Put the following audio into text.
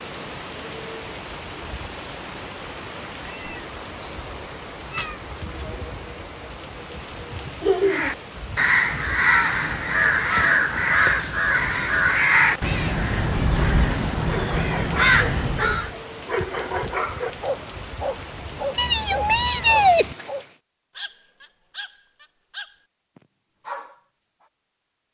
(no speech)